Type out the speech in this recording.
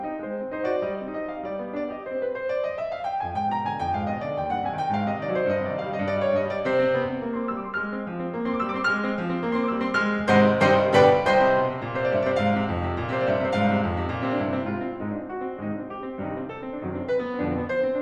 (no speech)